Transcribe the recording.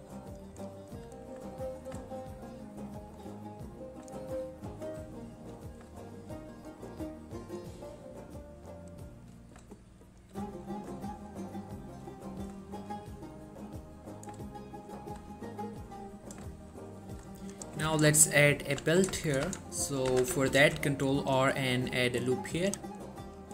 Now let's add a belt here. So for that, Ctrl R and add a loop here.